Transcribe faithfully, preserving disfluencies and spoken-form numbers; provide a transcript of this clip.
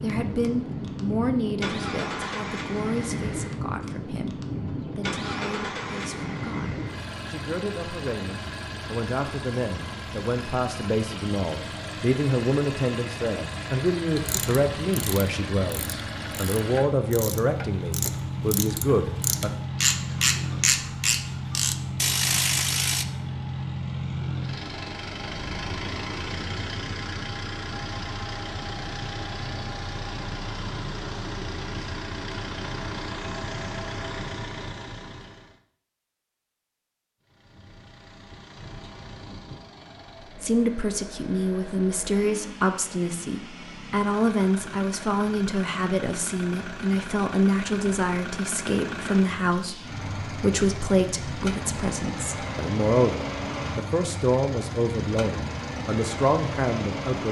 There had been more need of Israel to hide the glorious face of God from him than to hide his from God. She girded up her raiment and went after the men that went past the base of the knoll, leaving her woman attendants there. And will you direct me to where she dwells? And the reward of your directing me will be as good. But seemed to persecute me with a mysterious obstinacy. At all events, I was falling into a habit of seeing it, and I felt a natural desire to escape from the house, which was plagued with its presence. And moreover, the first storm was overblown, and the strong hand of outward